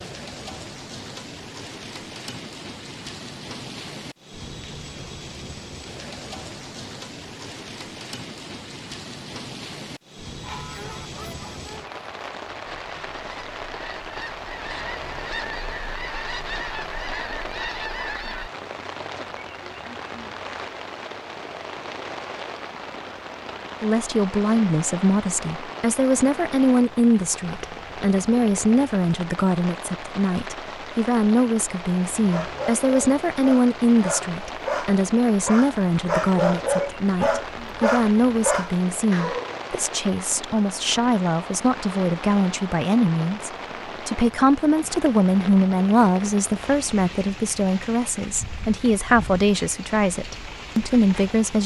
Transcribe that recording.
Celestial blindness of modesty, as there was never anyone in the street, and as Marius never entered the garden except at night, he ran no risk of being seen. As there was never anyone in the street, and as Marius never entered the garden except at night, he ran no risk of being seen. This chaste, almost shy love was not devoid of gallantry by any means. To pay compliments to the woman whom a man loves is the first method of bestowing caresses, and he is half audacious who tries it. And vigorous